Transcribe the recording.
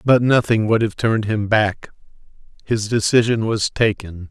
but nothing would have turned him back. His decision was taken.